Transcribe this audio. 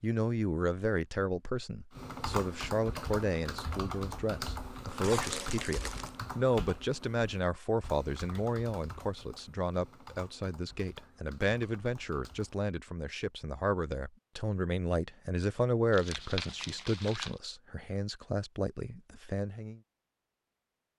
You know you were a very terrible person, sort of Charlotte Corday in a schoolgirl's dress, a ferocious patriot. No, but just imagine our forefathers in morions and corselets drawn up outside this gate, and a band of adventurers just landed from their ships in the harbor there. Tone remained light, and as if unaware of his presence she stood motionless, her hands clasped lightly, the fan hanging